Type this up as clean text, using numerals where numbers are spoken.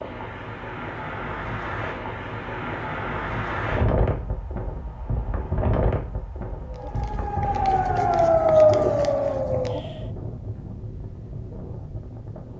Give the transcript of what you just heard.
(no speech)